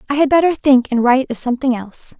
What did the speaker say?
I had better think and write of something else.